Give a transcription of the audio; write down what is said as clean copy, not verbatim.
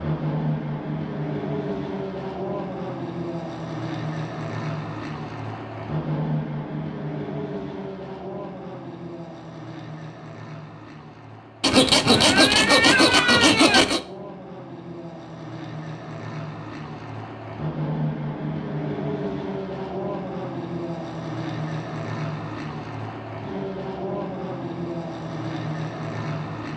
(no speech)